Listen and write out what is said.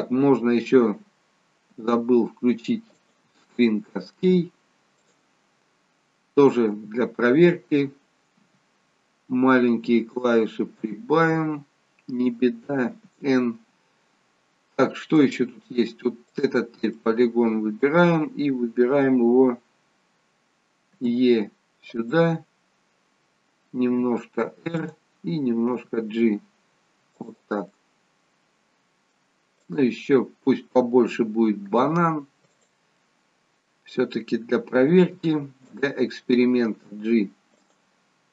Можно еще, забыл включить screencast, тоже для проверки. Маленькие клавиши прибавим, не беда, N. Так, что еще тут есть? Вот этот полигон выбираем и выбираем его E сюда, немножко R и немножко G. Вот так. Ну еще пусть побольше будет банан. Все-таки для проверки, для эксперимента G.